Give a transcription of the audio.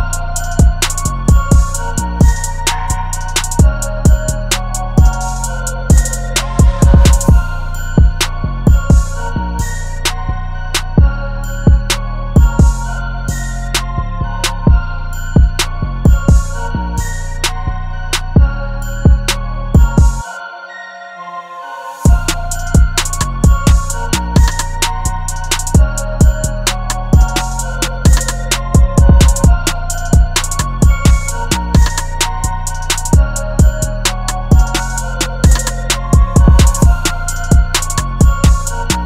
(no speech)